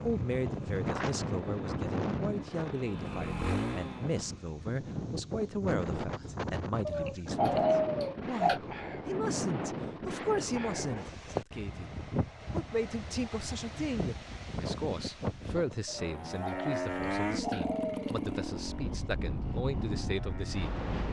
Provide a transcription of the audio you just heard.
Old Mary declared that Miss Clover was getting quite young-ladified, and Miss Clover was quite aware of the fact, and mightily pleased with it. "Why, he mustn't! Of course he mustn't!" said Katy. "What made him think of such a thing?" His course furled his sails and increased the force of the steam, but the vessel's speed slackened owing to the state of the sea.